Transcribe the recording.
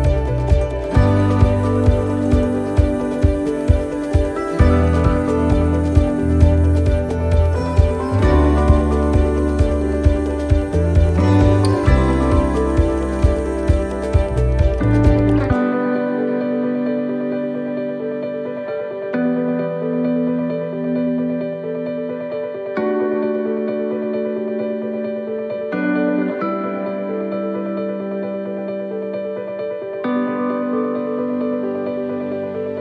(no speech)